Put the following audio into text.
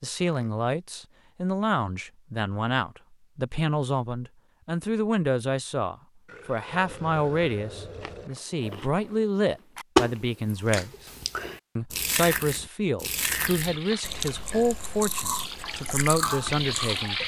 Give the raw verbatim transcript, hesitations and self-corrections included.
The ceiling lights in the lounge then went out. The panels opened, and through the windows I saw, for a half-mile radius, the sea brightly lit by the beacon's rays. Cypress Field, who had risked his whole fortune to promote this undertaking,